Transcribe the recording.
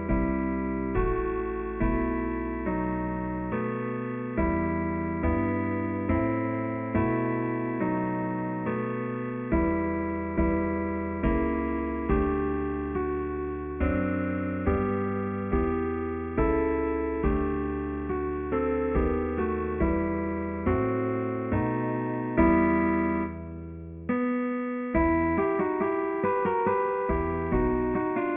(no speech)